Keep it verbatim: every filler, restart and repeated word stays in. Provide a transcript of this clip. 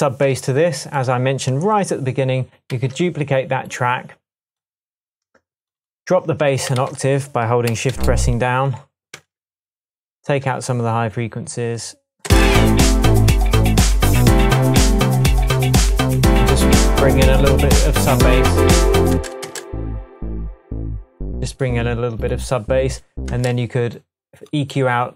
sub bass to this, as I mentioned right at the beginning, you could duplicate that track, drop the bass an octave by holding shift pressing down, take out some of the high frequencies, just bring in a little bit of sub bass, just bring in a little bit of sub bass, and then you could E Q out